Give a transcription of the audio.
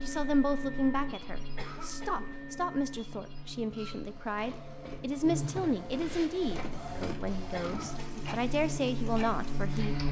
She saw them both looking back at her. "Stop, stop, Mr. Thorpe," she impatiently cried. "It is Miss Tilney, it is indeed. When he goes. But I dare say he will not, for he..."